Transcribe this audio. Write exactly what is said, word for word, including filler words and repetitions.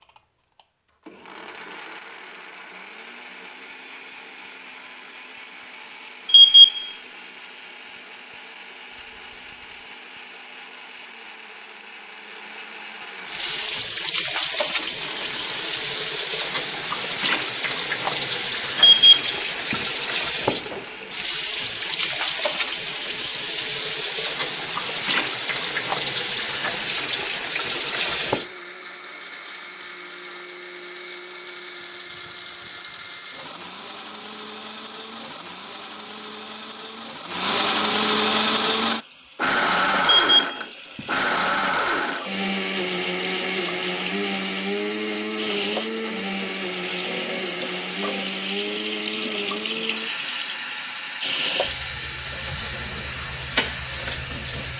(no speech)